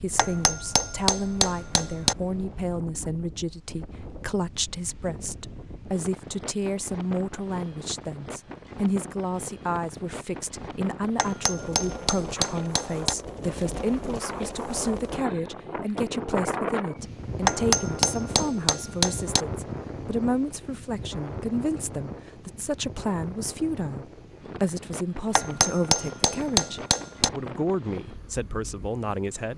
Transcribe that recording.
His fingers, talon-like in their horny paleness and rigidity, clutched his breast, as if to tear some mortal anguish thence, and his glassy eyes were fixed in unutterable reproach upon her face. Their first impulse was to pursue the carriage and get her placed within it, and taken to some farmhouse for assistance, but a moment's reflection convinced them that such a plan was futile, as it was impossible to overtake the carriage. "It would have gored me," said Percival, nodding his head.